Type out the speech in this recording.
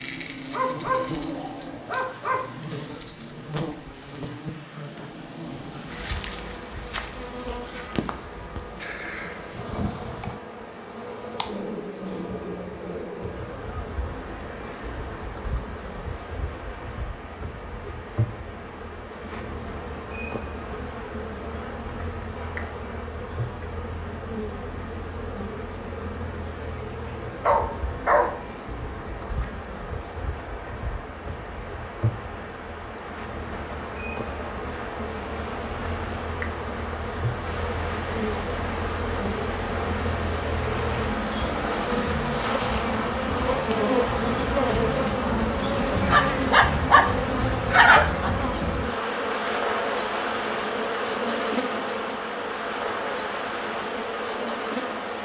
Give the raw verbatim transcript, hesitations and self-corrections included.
(no speech)